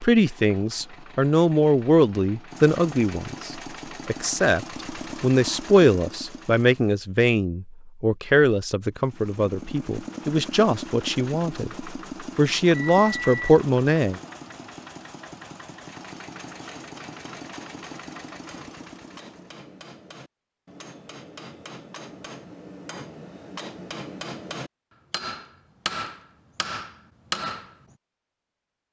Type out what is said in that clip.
Pretty things are no more worldly than ugly ones, except when they spoil us by making us vain or careless of the comfort of other people. It was just what she wanted, for she had lost her portemonnaie.